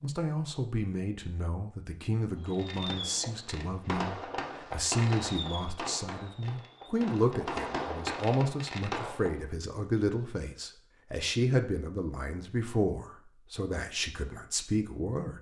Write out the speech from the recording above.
Must I also be made to know that the king of the gold mines ceased to love me as soon as he lost sight of me? Queen looked at him and was almost as much afraid of his ugly little face as she had been of the lions before, so that she could not speak a word.